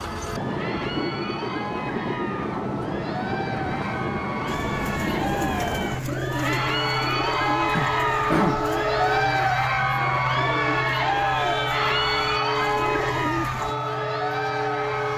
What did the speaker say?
(no speech)